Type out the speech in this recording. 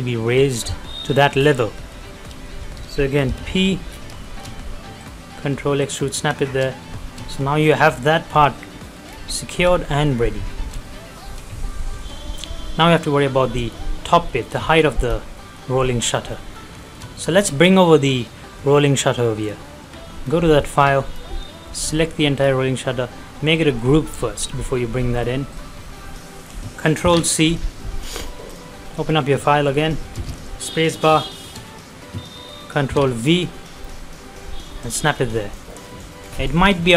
be raised to that level. So again, P, control extrude, snap it there. So now you have that part secured and ready. Now we have to worry about the top bit, the height of the rolling shutter. So let's bring over the rolling shutter over here. Go to that file, select the entire rolling shutter, make it a group first before you bring that in. Control C, open up your file again, spacebar, Control V, and snap it there. It might be